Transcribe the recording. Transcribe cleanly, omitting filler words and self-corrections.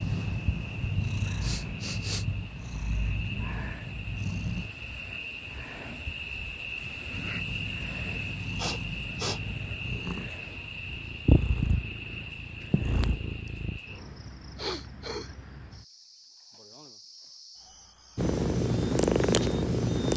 (no speech)